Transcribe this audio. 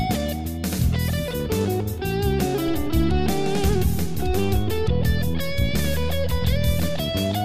(no speech)